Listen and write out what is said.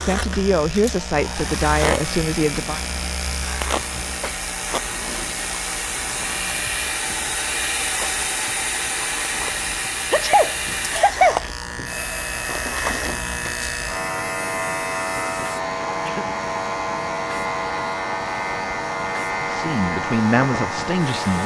Back to Dio. Here's the site for the dyer as soon as he had defined. Scene between members of Stangerson